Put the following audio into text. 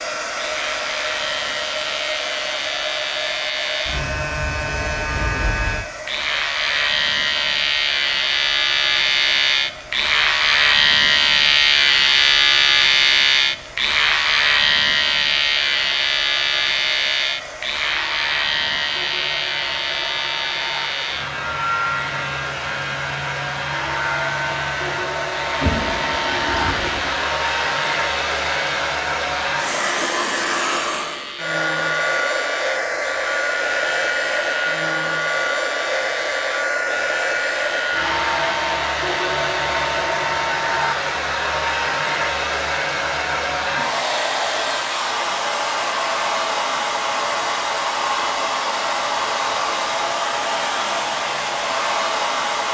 (no speech)